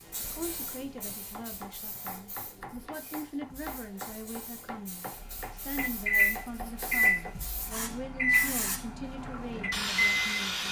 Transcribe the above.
Of course, the creative as his love rushed up on me. With what infinite reverence I await her coming, standing there in front of the fire, while wind and snow continue to rage in the black night.